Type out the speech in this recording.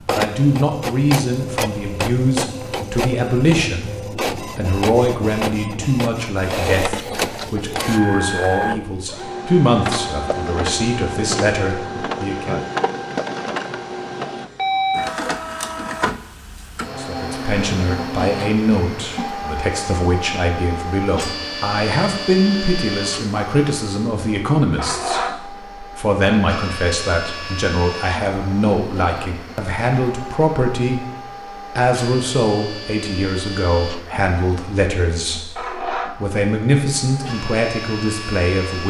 I do not reason from the abuse to the abolition, an heroic remedy too much like death, which cures all evils. 2 months after the receipt of this letter, the pensioner by a note, the text of which I give below. I have been pitiless in my criticism of the economists. For them I confess that, in general, I have no liking. I've handled property as Rousseau 80 years ago handled letters, with a magnificent and poetical display of